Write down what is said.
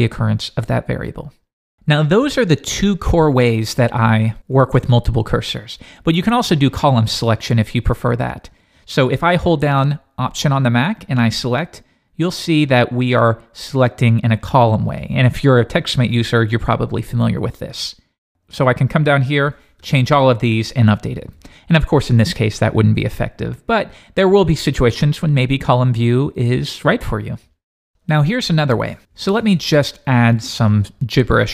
the occurrence of that variable. Now, those are the two core ways that I work with multiple cursors, but you can also do column selection if you prefer that. So if I hold down Option on the Mac and I select, you'll see that we are selecting in a column way. And if you're a TextMate user, you're probably familiar with this. So I can come down here, change all of these, and update it. And of course, in this case, that wouldn't be effective, but there will be situations when maybe column view is right for you. Now here's another way. So let me just add some gibberish